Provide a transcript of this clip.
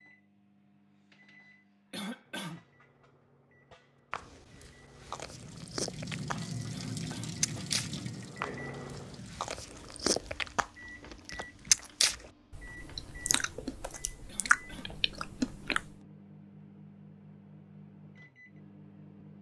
(no speech)